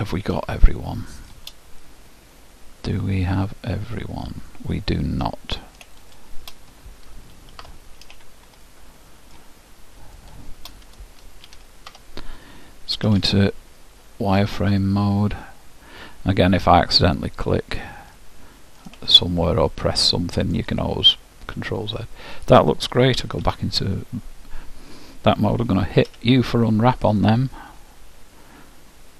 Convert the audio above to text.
Have we got everyone? Do we have everyone? We do not. Let's go into wireframe mode. Again, if I accidentally click somewhere or press something, you can always Control Z. That looks great. I'll go back into that mode. I'm going to hit U for unwrap on them.